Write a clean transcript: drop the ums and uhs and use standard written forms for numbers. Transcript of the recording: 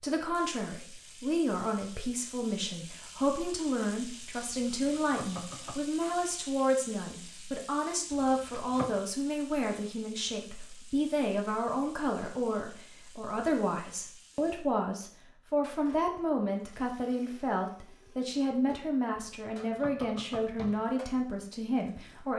To the contrary, we are on a peaceful mission, hoping to learn, trusting to enlighten, with malice towards none, but honest love for all those who may wear the human shape, be they of our own color or otherwise. So it was, for from that moment Catherine felt that she had met her master and never again showed her naughty tempers to him or